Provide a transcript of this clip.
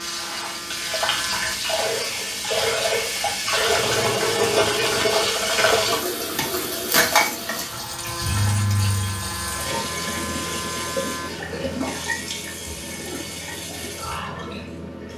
(no speech)